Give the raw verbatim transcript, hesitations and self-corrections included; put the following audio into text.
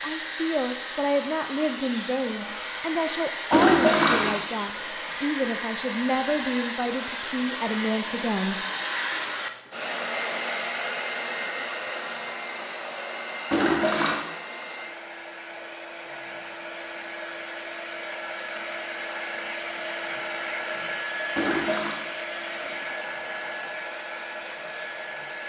I feel that I have not lived in vain, and I shall always feel like that, even if I should never be invited to tea at a manse again.